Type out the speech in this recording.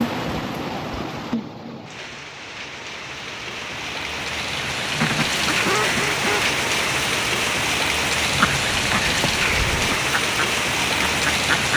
(no speech)